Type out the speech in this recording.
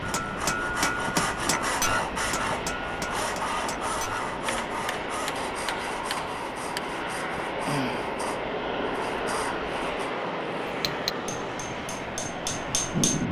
(no speech)